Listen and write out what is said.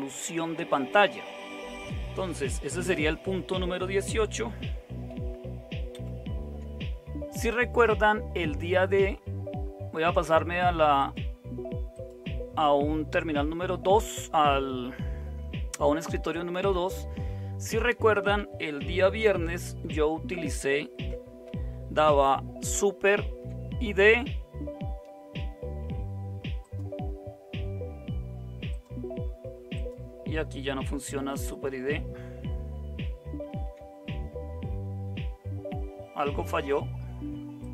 resolución de pantalla. Entonces ese sería el punto número 18. Si recuerdan, el día de... voy a pasarme a un terminal número 2, a un escritorio número 2. Si recuerdan, el día viernes yo utilicé, daba Super ID, y aquí ya no funciona Super ID, algo falló.